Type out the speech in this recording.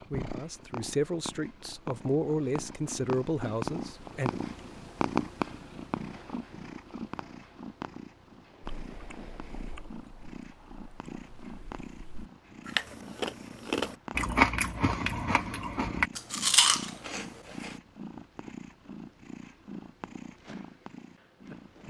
We passed through several streets of more or less considerable houses and